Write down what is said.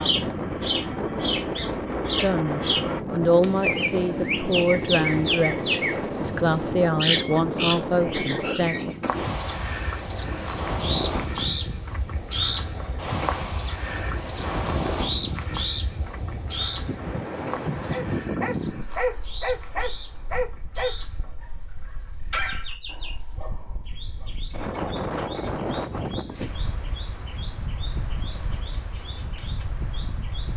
Stones, and all might see the poor drowned wretch, his glassy eyes one half open, staring.